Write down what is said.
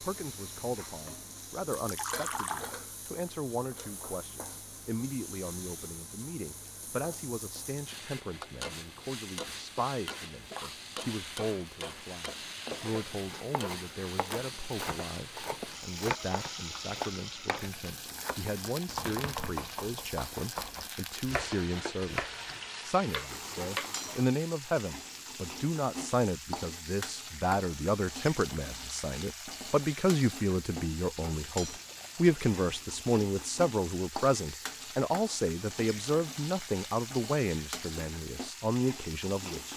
Perkins was called upon, rather unexpectedly, to answer one or two questions immediately on the opening of the meeting, but as he was a stanch temperance man and cordially despised the minister, he was bold to reply. We were told only that there was yet a pope alive, and with that and the sacraments were content. He had one Syrian priest for his chaplain and 2 Syrian servants. Sign it, I say, in the name of heaven, but do not sign it because this, that, or the other temperate man has signed it, but because you feel it to be your only hope. We have conversed this morning with several who were present, and all say that they observed nothing out of the way in Mr. Manlius on the occasion of which